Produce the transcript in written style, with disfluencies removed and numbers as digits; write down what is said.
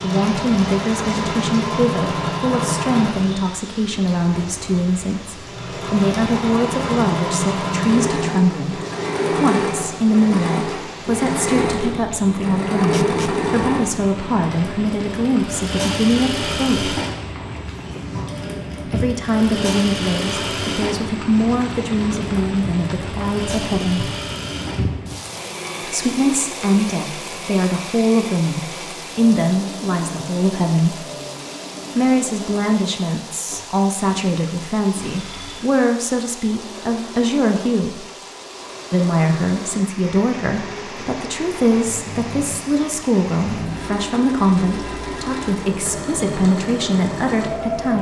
1 thing vigorous vegetation quiver, full of strength and intoxication around these 2 incense, and they uttered words of love which set the trees to trembling. Once, in the moonlight, Cosette stooped to pick up something on the ground. Her bodice fell apart and permitted a glimpse of the beginning of the cloak. Every time that the wind blows, it bears with it more of the dreams of men than of the clouds of heaven. Sweetness and death, they are the whole of women. In them lies the whole of heaven. Marius' blandishments, all saturated with fancy, were, so to speak, of azure hue. I admire her since he adored her, but the truth is that this little schoolgirl, fresh from the convent, talked with exquisite penetration and uttered, at times,